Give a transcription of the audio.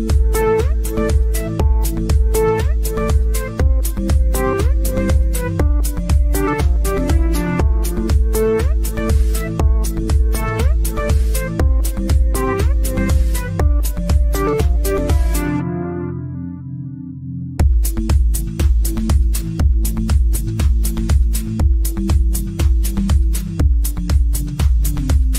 (no speech)